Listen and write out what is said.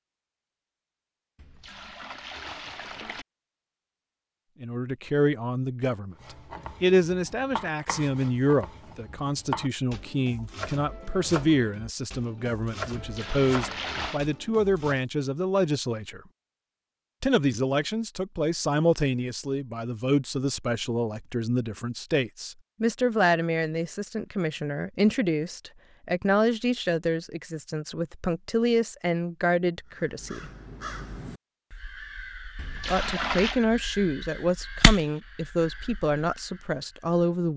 in order to carry on the government. It is an established axiom in Europe that a constitutional king cannot persevere in a system of government which is opposed by the two other branches of the legislature. 10 of these elections took place simultaneously by the votes of the special electors in the different states. Mr. Vladimir and the assistant commissioner, introduced, acknowledged each other's existence with punctilious and guarded courtesy. Ought to quake in our shoes at what's coming if those people are not suppressed all over the world.